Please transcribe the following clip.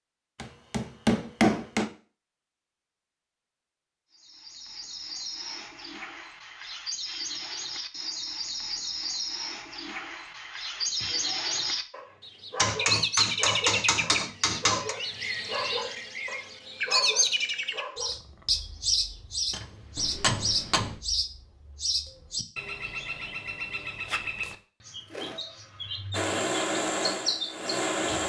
(no speech)